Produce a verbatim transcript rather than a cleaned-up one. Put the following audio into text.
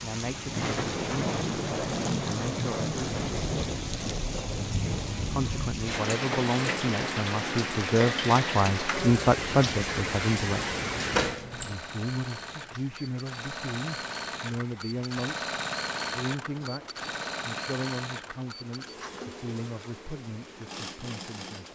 Now make sure to get as few pieces as possible and make sure everything is clean. Consequently, whatever belongs to nature must be preserved likewise in such subjects as have intellect. The former executioner of the king, murmured the young monk, shrinking back, and showing on his countenance a feeling of repugnance which was painful to